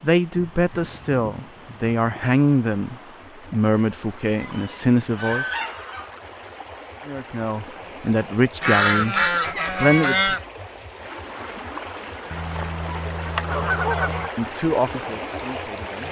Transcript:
They do better still. They are hanging them, murmured Fouquet in a sinister voice. Now, in that rich gallery, splendid, and 2 officers greeted them.